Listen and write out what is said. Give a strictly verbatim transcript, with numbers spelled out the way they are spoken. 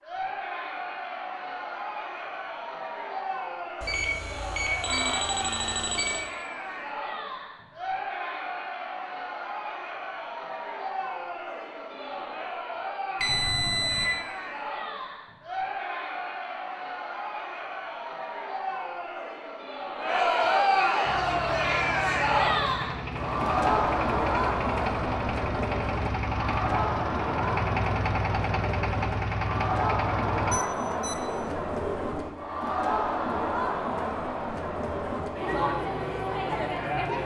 (no speech)